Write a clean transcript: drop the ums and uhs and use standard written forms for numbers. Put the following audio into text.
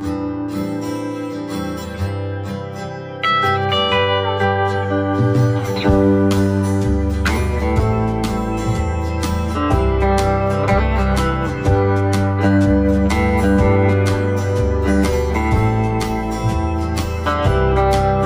(no speech)